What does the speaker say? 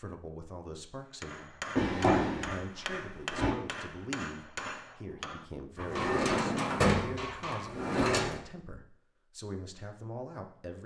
comfortable with all those sparks and charitably disposed to believe. Here he became very nervous. They are the cause of his temper, so we must have them all out every